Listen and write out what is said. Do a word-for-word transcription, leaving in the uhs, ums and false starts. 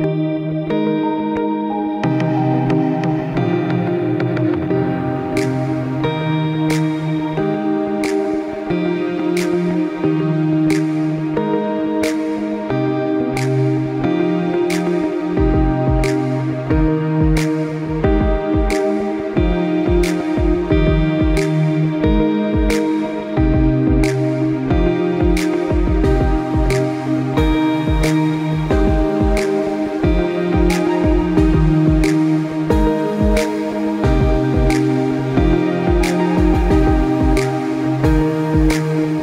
(no speech)